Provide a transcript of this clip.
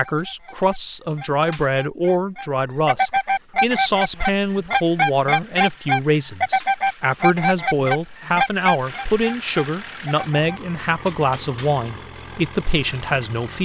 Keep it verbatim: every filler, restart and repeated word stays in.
crackers, crusts of dry bread or dried rusk, in a saucepan with cold water and a few raisins. After it has boiled half an hour, put in sugar, nutmeg, and half a glass of wine. If the patient has no fever,